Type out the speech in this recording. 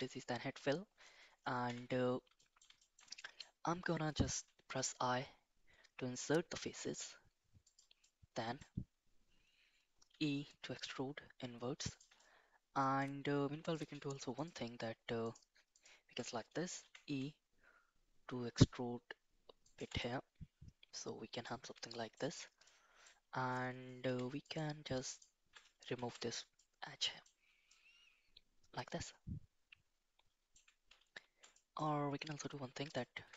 this is the net fill, and I'm gonna just press I to insert the faces, then E to extrude inwards. And meanwhile, we can do also one thing that we can select this E to extrude a bit here, so we can have something like this, and we can just remove this edge here, like this. Or we can also do one thing that